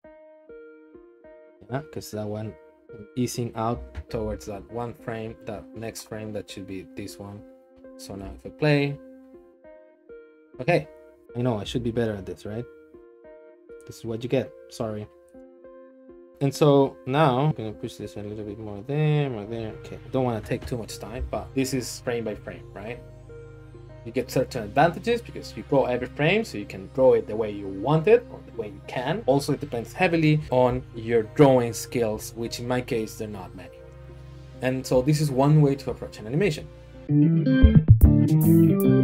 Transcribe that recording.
Yeah, because that one easing out towards that one frame, that next frame that should be this one. So now if I play, okay, I know I should be better at this, right? This is what you get, sorry. And so now I'm gonna push this a little bit more there. Okay, don't want to take too much time, but this is frame by frame, right? You get certain advantages because you draw every frame, so you can draw it the way you want it or the way you can. Also, it depends heavily on your drawing skills, which in my case, they're not many. And so this is one way to approach an animation.